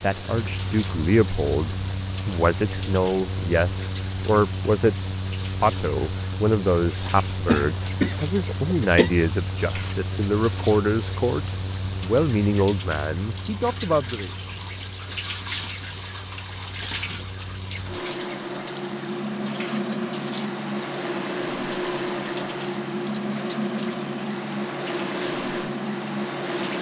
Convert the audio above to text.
that Archduke Leopold, was it no, yes, or was it Otto, one of those Habsburgs, has his own ideas of justice in the reporter's court? Well-meaning old man, he talked about the...